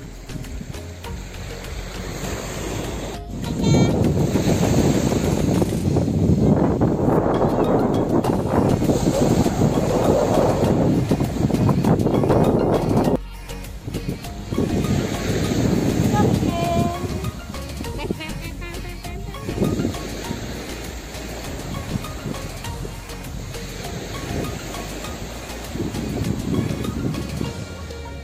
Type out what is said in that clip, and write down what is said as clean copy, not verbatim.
(no speech)